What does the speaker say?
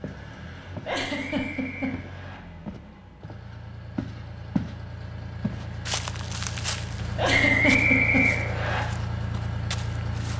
(no speech)